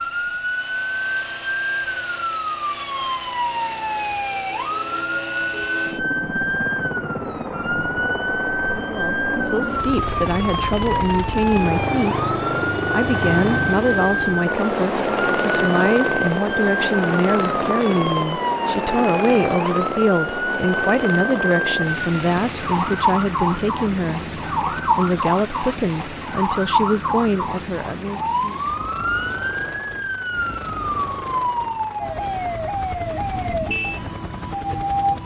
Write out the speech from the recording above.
The hill was so steep that I had trouble in retaining my seat. I began, not at all to my comfort, to surmise in what direction the mare was carrying me. She tore away over the field in quite another direction from that in which I had been taking her, and the gallop quickened until she was going at her utmost speed.